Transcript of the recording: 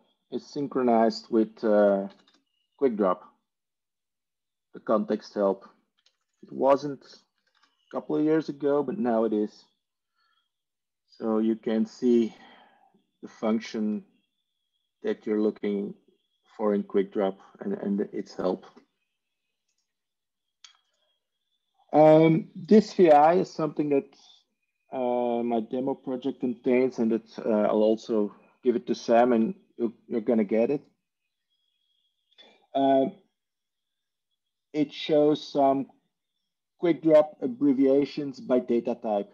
is synchronized with QuickDrop, the context help. It wasn't a couple of years ago, but now it is. So you can see the function that you're looking for in QuickDrop and its help. This VI is something that my demo project contains, and that I'll also give it to Sam, and you're going to get it. It shows some QuickDrop abbreviations by data type.